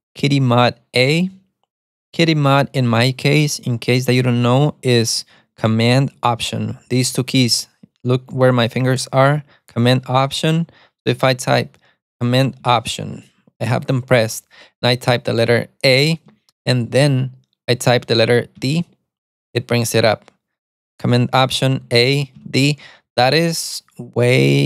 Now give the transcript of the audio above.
Kirimat A. Kirimat, in my case, in case that you don't know, is Command Option. These two keys, look where my fingers are, Command Option. So if I type Command Option, I have them pressed, and I type the letter A, and then I type the letter D, it brings it up. Command Option A, D, that is way